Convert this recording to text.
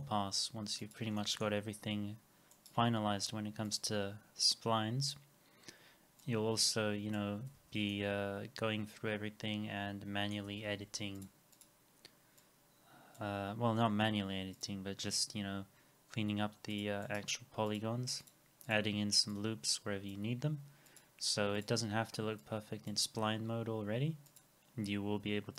pass once you've pretty much got everything finalized when it comes to splines. You'll also, you know, be going through everything and manually editing. Well, not manually editing, but just, you know, cleaning up the actual polygons, adding in some loops wherever you need them. So it doesn't have to look perfect in spline mode already. You will be able